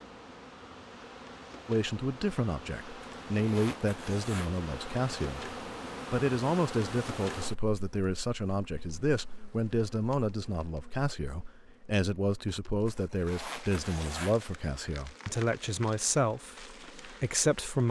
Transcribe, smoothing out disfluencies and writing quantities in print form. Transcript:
in relation to a different object, namely that Desdemona loves Cassio. But it is almost as difficult to suppose that there is such an object as this when Desdemona does not love Cassio, as it was to suppose that there is Desdemona's love for Cassio. To lectures myself, except from